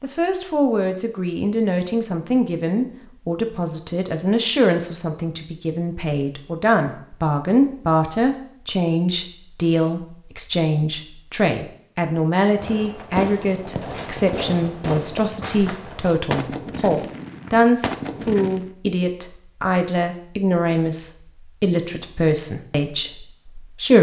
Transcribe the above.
The first 4 words agree in denoting something given or deposited as an assurance of something to be given, paid, or done. Bargain, barter, change, deal, exchange, trade. Abnormality, aggregate, exception, monstrosity, total, whole. Dunce, fool, idiot, idler, ignoramus, illiterate person. Age.